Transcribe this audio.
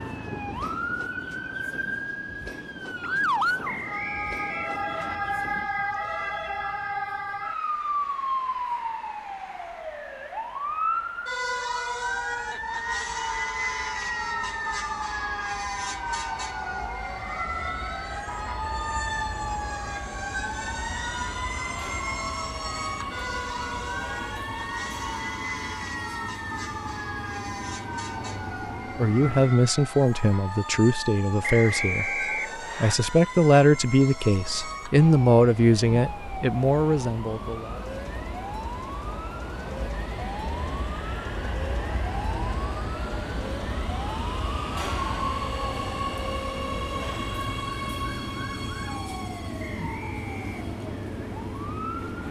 Or you have misinformed him of the true state of affairs here. I suspect the latter to be the case. In the mode of using it, it more resembled the latter.